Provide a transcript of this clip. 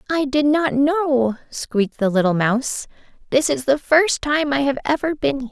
"I did not know," squeaked the little mouse. "This is the first time I have ever been